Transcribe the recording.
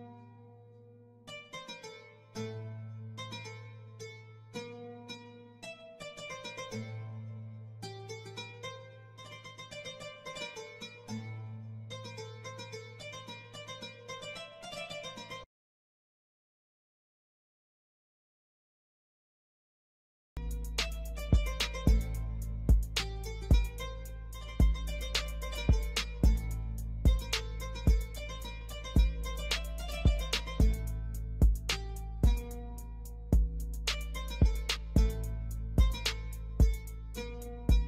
(no speech)